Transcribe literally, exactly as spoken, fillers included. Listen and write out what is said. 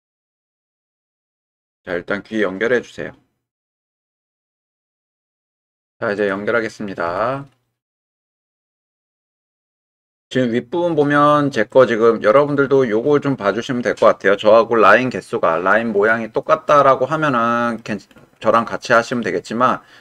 자, 일단 귀 연결해 주세요. 자, 이제 연결하겠습니다. 지금 윗부분 보면 제 거 지금 여러분들도 요거 좀 봐주시면 될 것 같아요. 저하고 라인 개수가, 라인 모양이 똑같다라고 하면은 저랑 같이 하시면 되겠지만